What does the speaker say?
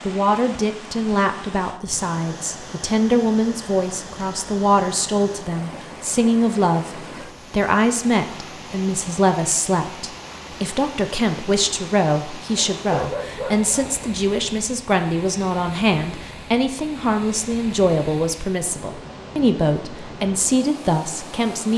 The water dipped and lapped about the sides. The tender woman's voice across the water stole to them, singing of love. Their eyes met, and Mrs. Levis slept. If Dr. Kemp wished to row, he should row, and since the Jewish Mrs. Grundy was not on hand, anything harmlessly enjoyable was permissible. Any boat, and seated thus, Kemp's